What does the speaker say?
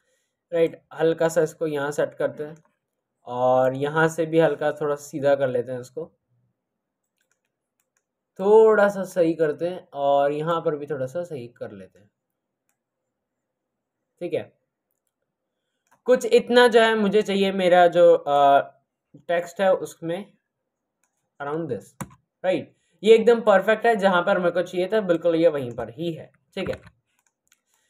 Right. हल्का सा इसको यहाँ सेट करते हैं और यहाँ से भी हल्का थोड़ा सीधा कर लेते हैं, इसको थोड़ा सा सही करते हैं और यहाँ पर भी थोड़ा सा सही कर लेते हैं। ठीक है, कुछ इतना जो है मुझे चाहिए मेरा जो टेक्स्ट है उसमें अराउंड दिस, राइट। ये एकदम परफेक्ट है, जहां पर मेरे को चाहिए था बिल्कुल ये वहीं पर ही है। ठीक है,